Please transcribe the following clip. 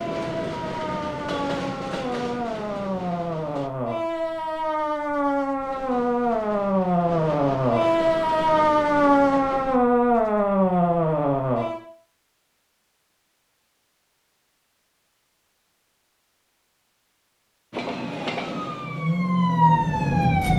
(no speech)